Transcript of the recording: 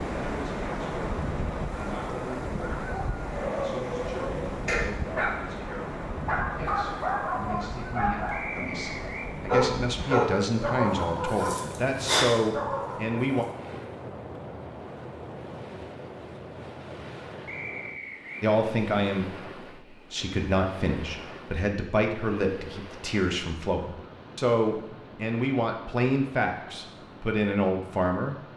I guess it must be a dozen pounds all told. That's so, and we want. They all think I am. She could not finish, but had to bite her lip to keep the tears from flowing. So, and we want plain facts. Put in an old farmer,